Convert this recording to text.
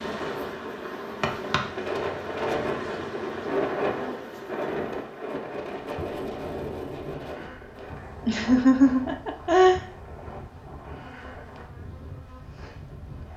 (no speech)